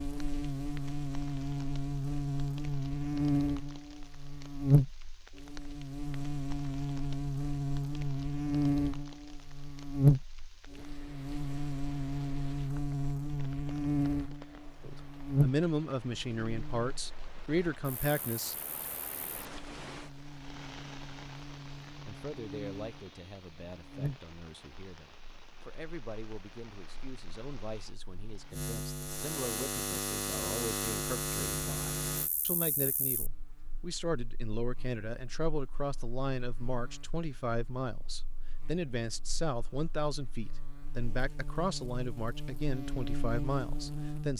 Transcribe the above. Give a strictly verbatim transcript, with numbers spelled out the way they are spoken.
A minimum of machinery and parts, greater compactness, and further they are likely to have a bad effect on those who hear them. For everybody will begin to excuse his own vices when he is convinced that similar wickednesses are always being perpetrated by. Magnetic needle. We started in Lower Canada and traveled across the line of march twenty-five miles, then advanced south one thousand feet, then back across the line of march again twenty-five miles, then